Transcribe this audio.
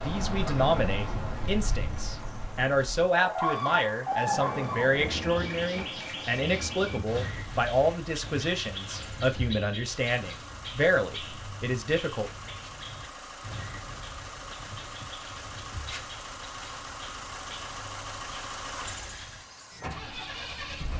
These we denominate instincts, and are so apt to admire as something very extraordinary and inexplicable by all the disquisitions of human understanding. Verily, it is difficult.